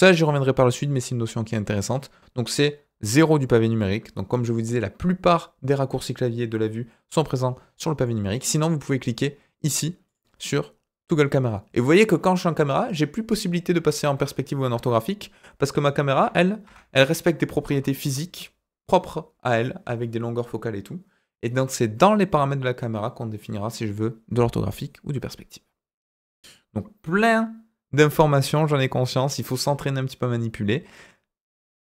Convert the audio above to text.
Ça, j'y reviendrai par la suite, mais c'est une notion qui est intéressante. Donc c'est 0 du pavé numérique. Donc comme je vous disais, la plupart des raccourcis clavier de la vue sont présents sur le pavé numérique. Sinon, vous pouvez cliquer ici sur Toggle Camera. Et vous voyez que quand je suis en caméra, j'ai plus possibilité de passer en perspective ou en orthographique parce que ma caméra, elle respecte des propriétés physiques propres à elle, avec des longueurs focales et tout. Et donc c'est dans les paramètres de la caméra qu'on définira si je veux de l'orthographique ou du perspective. Donc plein d'informations, j'en ai conscience, il faut s'entraîner un petit peu à manipuler.